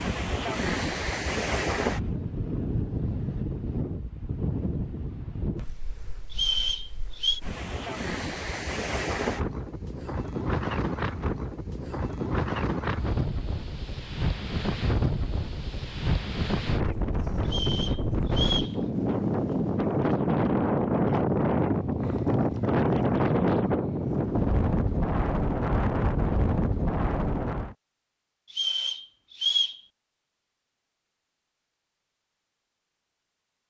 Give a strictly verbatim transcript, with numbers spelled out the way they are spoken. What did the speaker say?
(no speech)